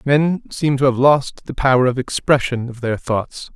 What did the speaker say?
Men seem to have lost the power of expression of their thoughts.